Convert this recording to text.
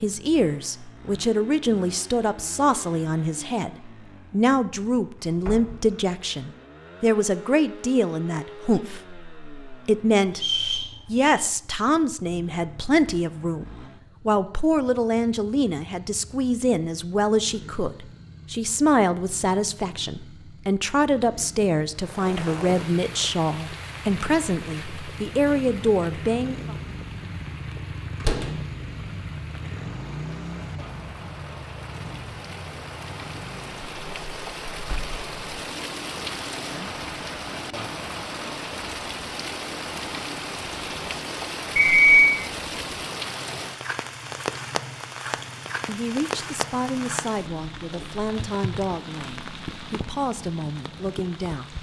His ears, which had originally stood up saucily on his head, now drooped in limp dejection. There was a great deal in that humph. It meant, yes, Tom's name had plenty of room, while poor little Angelina had to squeeze in as well as she could. She smiled with satisfaction and trotted upstairs to find her red knit shawl, and presently the area door banged. He reached the spot in the sidewalk where the Flanton dog lay. He paused a moment, looking down.